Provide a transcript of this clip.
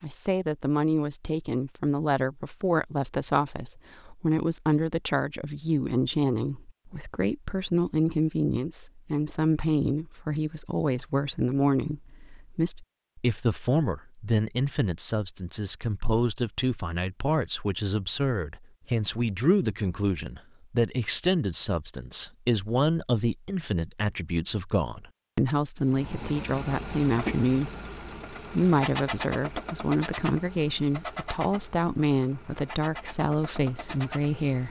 I say that the money was taken from the letter before it left this office, when it was under the charge of you and Channing, with great personal inconvenience and some pain, for he was always worse in the morning. If the former, then infinite substance is composed of two finite parts, which is absurd. Hence we drew the conclusion that extended substance is one of the infinite attributes of God. In Helstonleigh Cathedral that same afternoon, you might have observed, as one of the congregation, a tall, stout man with a dark, sallow face and grey hair.